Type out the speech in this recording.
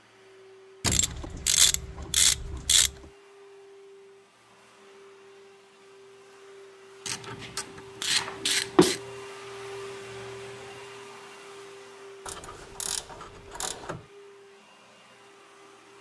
(no speech)